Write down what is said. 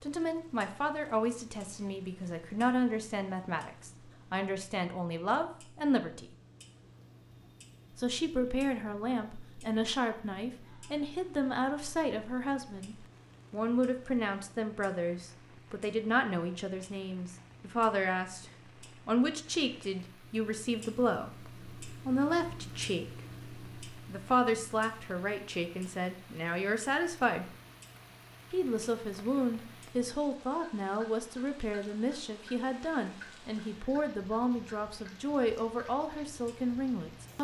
Gentlemen, my father always detested me because I could not understand mathematics. I understand only love and liberty. So she prepared her lamp and a sharp knife and hid them out of sight of her husband. One would have pronounced them brothers, but they did not know each other's names. The father asked, "On which cheek did you receive the blow?" "On the left cheek." The father slapped her right cheek and said, "Now you are satisfied." Heedless of his wound, his whole thought now was to repair the mischief he had done, and he poured the balmy drops of joy over all her silken ringlets.